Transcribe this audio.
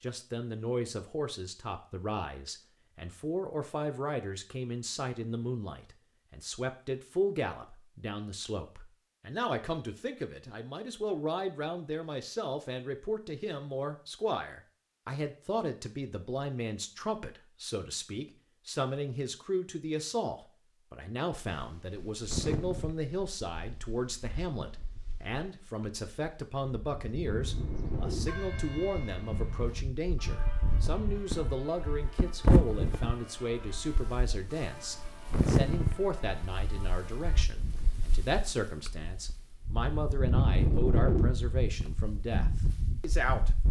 Just then the noise of horses topped the rise, and 4 or 5 riders came in sight in the moonlight, and swept at full gallop down the slope. And now I come to think of it, I might as well ride round there myself and report to him or Squire. I had thought it to be the blind man's trumpet, so to speak, summoning his crew to the assault, but I now found that it was a signal from the hillside towards the hamlet, and, from its effect upon the buccaneers, a signal to warn them of approaching danger. Some news of the lugger in Kit's Hole had found its way to Supervisor Dance, and sent him forth that night in our direction, and to that circumstance my mother and I owed our preservation from death. He's out.